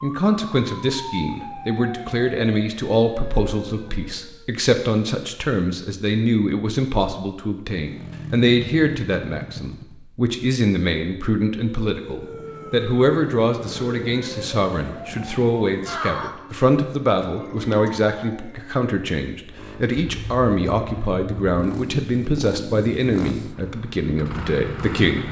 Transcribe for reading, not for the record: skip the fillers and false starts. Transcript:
In consequence of this scheme they were declared enemies to all proposals of peace, except on such terms as they knew it was impossible to obtain; and they adhered to that maxim, which is in the main prudent and political, that whoever draws the sword against his sovereign should throw away the scabbard. The front of the battle was now exactly counterchanged, that each army occupied the ground which had been possessed by the enemy at the beginning of the day. The king,